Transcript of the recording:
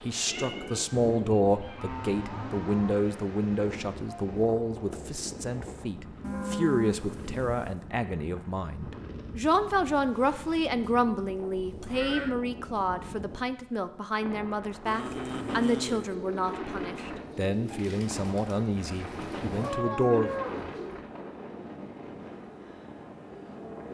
He struck the small door, the gate, the windows, the window shutters, the walls with fists and feet, furious with terror and agony of mind. Jean Valjean gruffly and grumblingly paid Marie Claude for the pint of milk behind their mother's back, and the children were not punished. Then, feeling somewhat uneasy, he went to the door